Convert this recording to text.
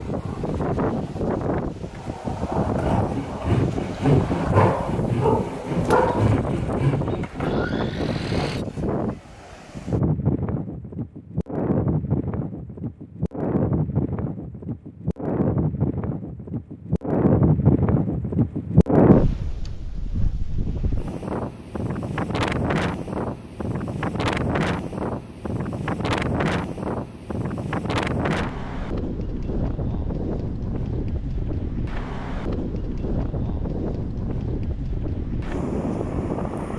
(no speech)